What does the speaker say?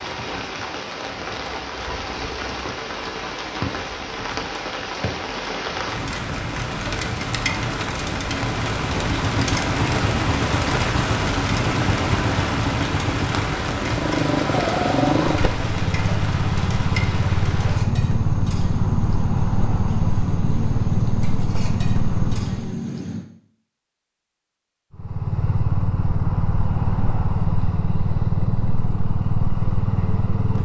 (no speech)